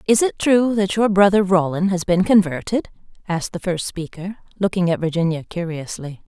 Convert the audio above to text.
"Is it true that your brother Roland has been converted?" asked the first speaker, looking at Virginia curiously.